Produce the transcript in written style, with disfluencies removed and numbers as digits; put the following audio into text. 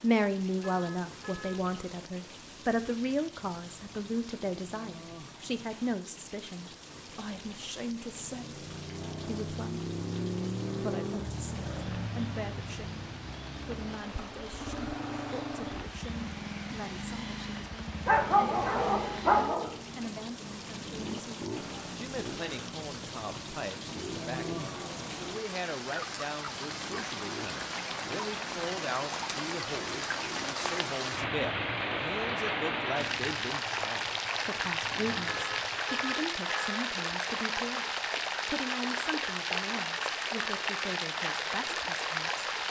Mary knew well enough what they wanted of her, but of the real cause at the root of their desire she had no suspicion. "I am ashamed to say," she replied, "but I want to say it, and bear the shame, for the man who does shoot ought to be ashamed." Letty saw that she was right, and declared her contempt, and abandoned her fleeting suit. "You make plenty corn-cob pipes and tobacco, and we had a right down good sociable time. Then we crawled out through the hole and so home to bed, hands that looked like they'd been chawed." For past 3 weeks he even took some pains to be polite, putting on something of the manners with which he favored his best customers.